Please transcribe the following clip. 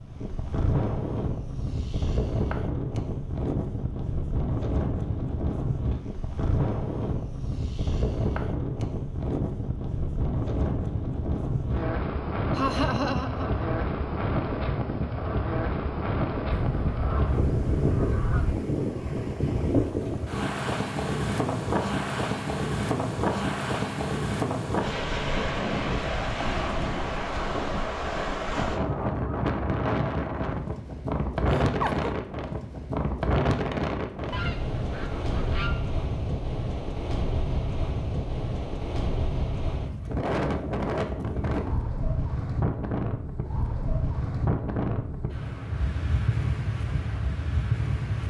(no speech)